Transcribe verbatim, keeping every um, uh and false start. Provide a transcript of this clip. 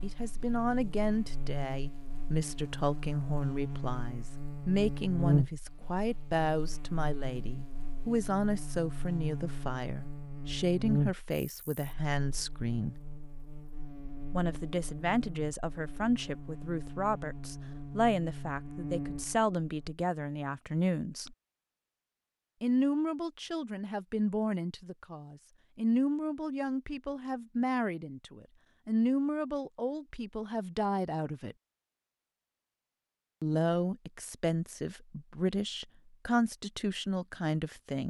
It has been on again today, Mister Tulkinghorn replies, making one of his quiet bows to my lady, who is on a sofa near the fire, shading her face with a hand screen. One of the disadvantages of her friendship with Ruth Roberts lay in the fact that they could seldom be together in the afternoons. Innumerable children have been born into the cause. Innumerable young people have married into it. Innumerable old people have died out of it. Low, expensive, British, constitutional kind of thing.